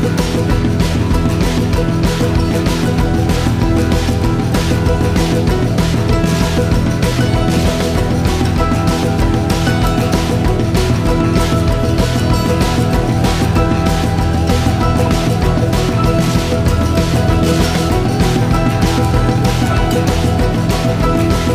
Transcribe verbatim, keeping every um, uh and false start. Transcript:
(no speech)